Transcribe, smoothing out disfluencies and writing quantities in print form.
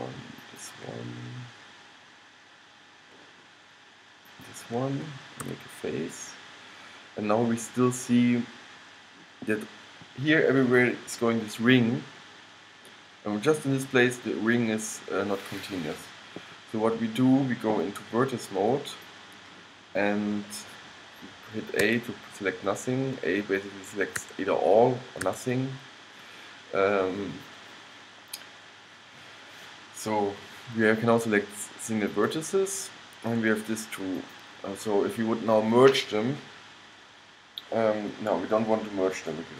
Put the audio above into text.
this one, make a face, and now we still see that here everywhere is going this ring, and just in this place the ring is not continuous. So what we do, we go into vertex mode and hit A to select nothing. A basically selects either all or nothing. So we can now select single vertices, and we have this two. So if we would now merge them, no, we don't want to merge them because